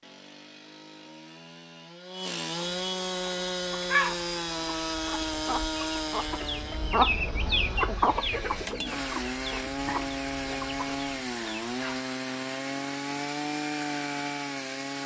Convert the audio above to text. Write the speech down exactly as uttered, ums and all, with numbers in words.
(no speech)